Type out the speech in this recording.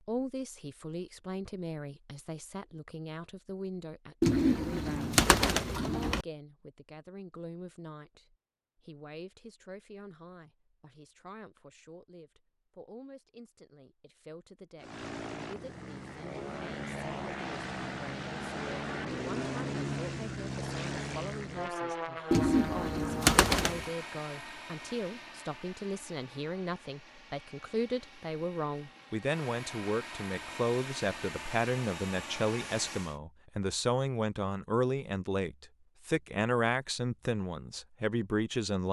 All this he fully explained to Mary as they sat looking out of the window at the valley. Again, with the gathering gloom of night, he waved his trophy on high, but his triumph was short-lived, for almost instantly it fell to the deck, and with it the offending hands. One time they thought they heard the sound of following horses and hissing oranges, but they dared go, until, stopping to listen and hearing nothing, they concluded they were wrong. We then went to work to make clothes after the pattern of the Nechelli Eskimo, and the sewing went on early and late. Thick anoraks and thin ones, heavy breeches and